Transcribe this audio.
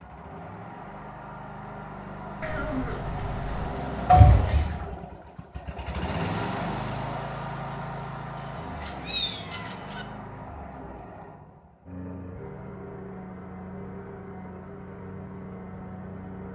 (no speech)